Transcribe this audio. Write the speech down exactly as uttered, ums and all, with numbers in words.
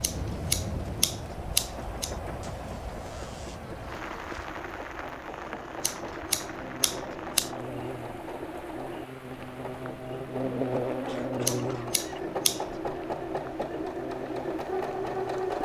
(no speech)